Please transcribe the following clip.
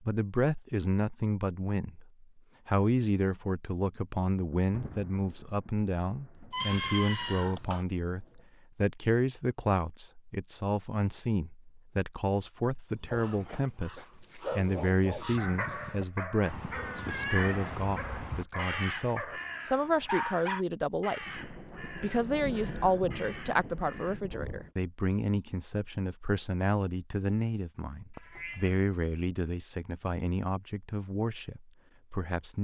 But the breath is nothing but wind. How easy, therefore, to look upon the wind that moves up and down, and to and fro upon the earth, that carries the clouds, itself unseen, that calls forth the terrible tempest, and the various seasons as the breath, the Spirit of God, as God himself. Some of our streetcars lead a double life, because they are used all winter to act the part of a refrigerator. They bring any conception of personality to the native mind. Very rarely do they signify any object of worship, perhaps